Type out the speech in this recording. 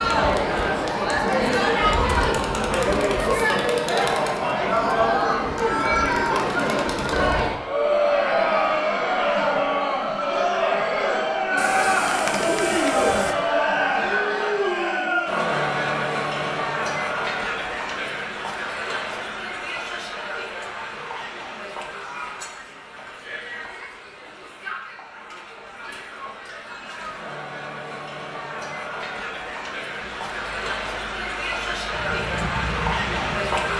(no speech)